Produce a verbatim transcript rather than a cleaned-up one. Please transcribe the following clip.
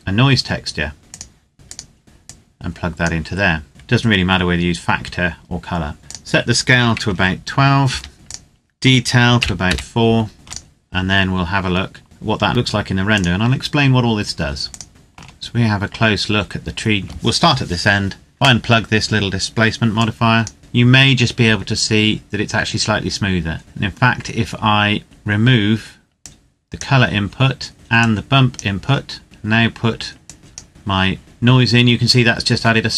a noise texture and plug that into there. Doesn't really matter whether you use factor or color. Set the scale to about twelve, detail to about four, and then we'll have a look at what that looks like in the render, and I'll explain what all this does. So we have a close look at the tree. We'll start at this end. If I unplug this little displacement modifier, you may just be able to see that it's actually slightly smoother. And in fact, if I remove the color input and the bump input, now put my noise in, you can see that's just added a